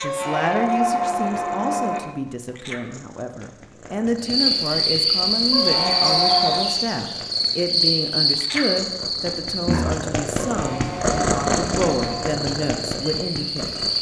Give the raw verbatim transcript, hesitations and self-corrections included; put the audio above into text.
This latter usage seems also to be disappearing, however, and the tenor part is commonly written on the treble staff, it being understood that the tones are to be sung an octave lower than the notes would indicate.